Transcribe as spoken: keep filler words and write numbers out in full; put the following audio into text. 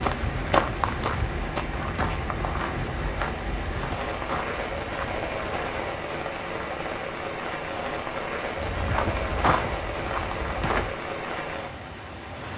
(no speech)